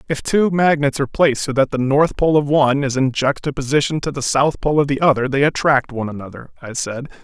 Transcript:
If two magnets are placed so that the north pole of one is in juxtaposition to the south pole of the other, they attract one another, I said.